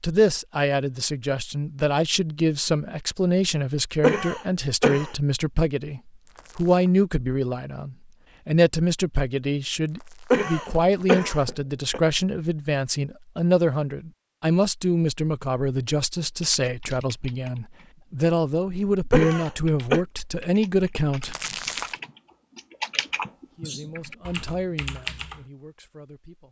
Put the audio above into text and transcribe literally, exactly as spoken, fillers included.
To this I added the suggestion that I should give some explanation of his character and history to Mister Peggotty, who I knew could be relied on, and that to Mister Peggotty should be quietly entrusted the discretion of advancing another hundred. "I must do Mister Micawber the justice to say," Traddles began, "that although he would appear not to have worked to any good account, he is a most untiring man when he works for other people."